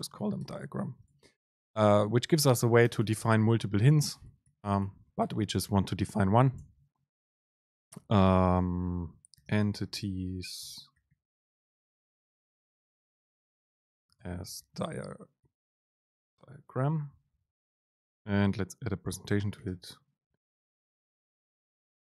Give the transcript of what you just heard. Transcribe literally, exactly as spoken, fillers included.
just call them diagram, uh, which gives us a way to define multiple hints, um, but we just want to define one. Um, entities as dia diagram, and let's add a presentation to it.